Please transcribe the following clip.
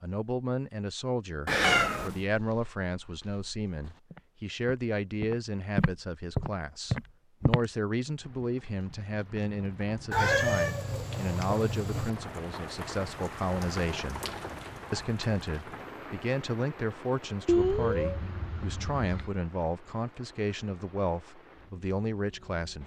a nobleman and a soldier, for the Admiral of France was no seaman, he shared the ideas and habits of his class, nor is there reason to believe him to have been in advance of his time in a knowledge of the principles of successful colonization. Discontented, began to link their fortunes to a party whose triumph would involve confiscation of the wealth of the only rich class in